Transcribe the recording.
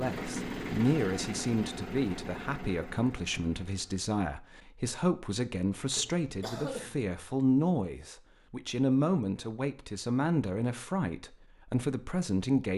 less. Near as he seemed to be to the happy accomplishment of his desire, his hope was again frustrated with a fearful noise, which in a moment awaked his Amanda in a fright, and for the present engaged